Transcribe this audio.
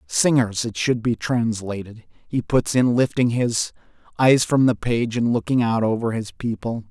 Singers, it should be translated. He puts in, lifting his eyes from the page and looking out over his people.